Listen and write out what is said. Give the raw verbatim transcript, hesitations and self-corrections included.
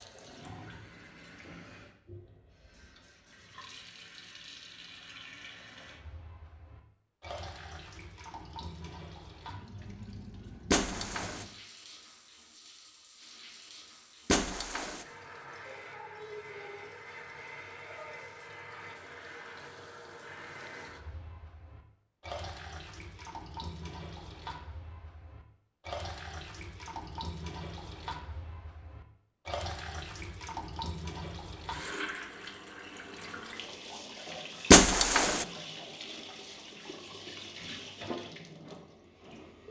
(no speech)